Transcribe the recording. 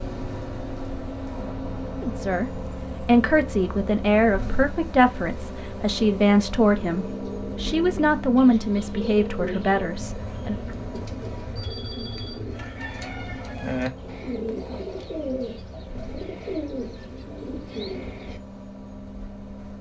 "Sir," and curtsied with an air of perfect deference as she advanced toward him. She was not the woman to misbehave toward her betters.